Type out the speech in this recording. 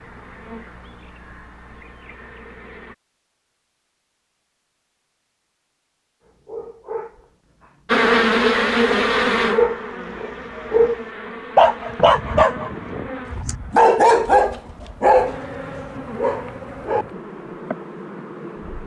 (no speech)